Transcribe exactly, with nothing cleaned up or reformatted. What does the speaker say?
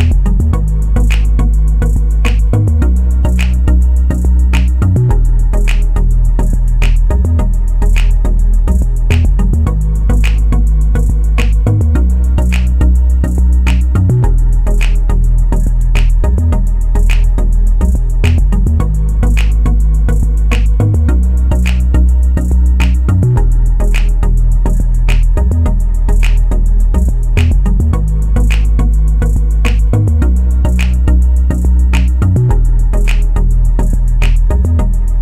(no speech)